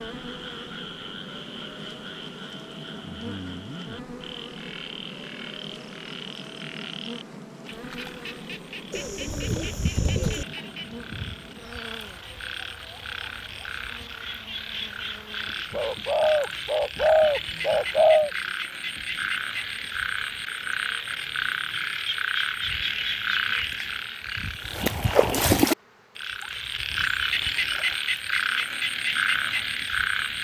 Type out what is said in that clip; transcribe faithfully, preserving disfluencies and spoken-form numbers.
(no speech)